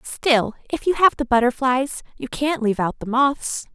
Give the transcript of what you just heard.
Still, if you have the butterflies, you can't leave out the moths.